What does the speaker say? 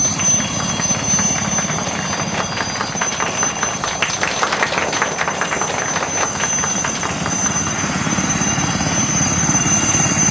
(no speech)